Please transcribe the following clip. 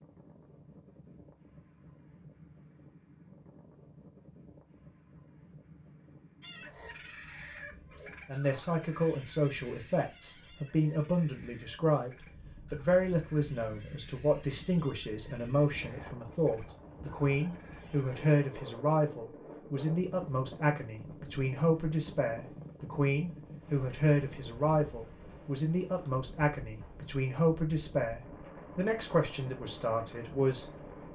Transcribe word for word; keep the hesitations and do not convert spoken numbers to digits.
And their psychical and social effects have been abundantly described, but very little is known as to what distinguishes an emotion from a thought. The Queen, who had heard of his arrival, was in the utmost agony between hope and despair. The Queen, who had heard of his arrival, was in the utmost agony between hope and despair. The next question that was started was,